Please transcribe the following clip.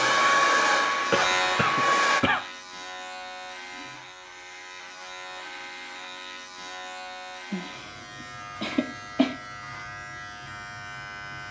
(no speech)